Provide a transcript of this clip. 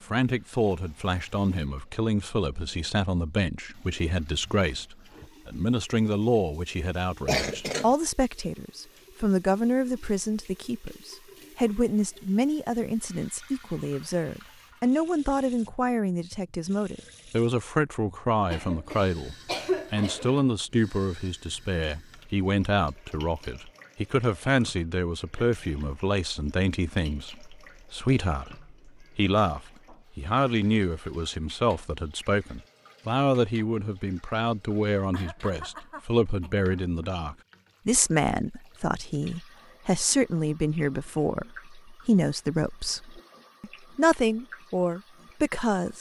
frantic thought had flashed on him of killing Philip as he sat on the bench which he had disgraced, administering the law which he had outraged. All the spectators, from the governor of the prison to the keepers, had witnessed many other incidents equally absurd, and no one thought of inquiring the detective's motive. There was a fretful cry from the cradle, and still in the stupor of his despair, he went out to rock it. He could have fancied there was a perfume of lace and dainty things. Sweetheart! He laughed. He hardly knew if it was himself that had spoken. Flower that he would have been proud to wear on his breast, Philip had buried in the dark. This man, thought he, has certainly been here before. He knows the ropes. Nothing, or because